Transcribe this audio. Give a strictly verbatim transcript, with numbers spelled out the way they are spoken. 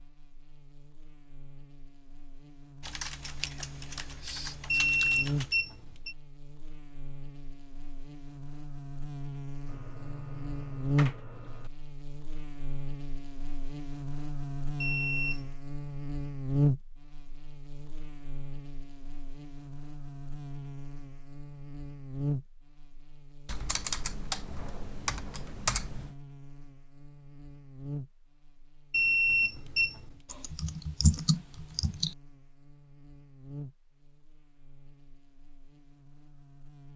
(no speech)